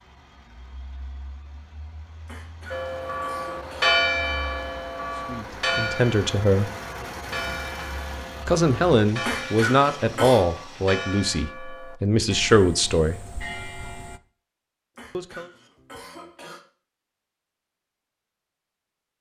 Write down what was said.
And tender to her. Cousin Helen was not at all like Lucy in Mrs. Sherwood's story.